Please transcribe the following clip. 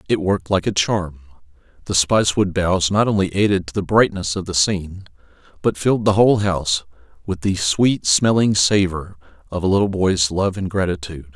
It worked like a charm. The spicewood boughs not only aided to the brightness of the scene, but filled the whole house with the sweet-smelling savor of a little boy's love and gratitude.